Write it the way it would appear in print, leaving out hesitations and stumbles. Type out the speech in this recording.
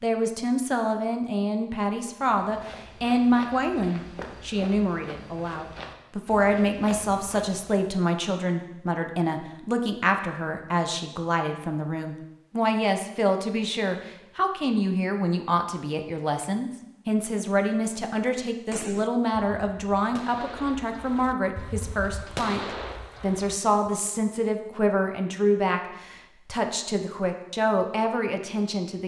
There was Tim Sullivan and Patty Sfrada and Mike Whalen, she enumerated aloud. Before I'd make myself such a slave to my children, muttered Enna, looking after her as she glided from the room. Why, yes, Phil, to be sure. How came you here when you ought to be at your lessons? Hence his readiness to undertake this little matter of drawing up a contract for Margaret, his first client. Spencer saw the sensitive quiver and drew back, touched to the quick. Joe, every attention to the